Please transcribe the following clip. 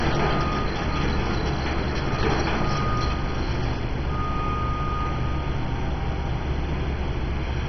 (no speech)